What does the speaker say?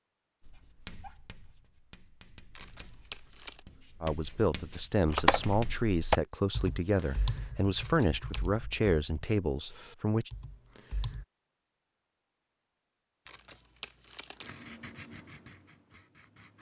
Was built of the stems of small trees set closely together, and was furnished with rough chairs and tables from which